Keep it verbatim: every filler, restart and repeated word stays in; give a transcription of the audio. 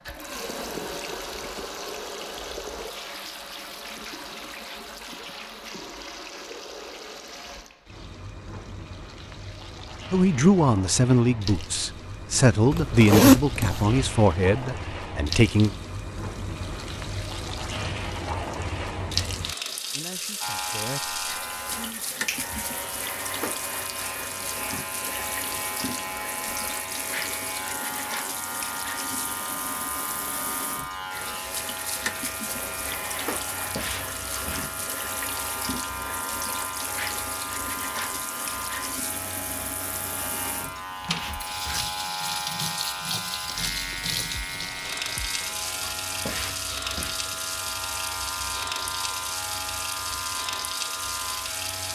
He drew on the seven-league boots, settled the invisible cap on his forehead, and taking... And as he sat there...